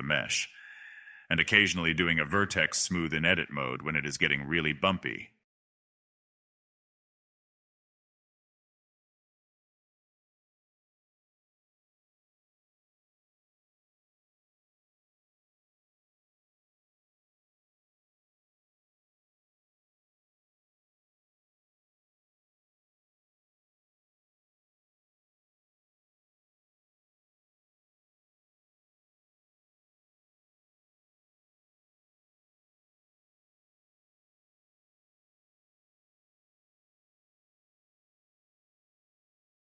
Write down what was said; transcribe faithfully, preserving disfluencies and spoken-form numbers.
the mesh, and occasionally doing a vertex smooth in edit mode when it is getting really bumpy.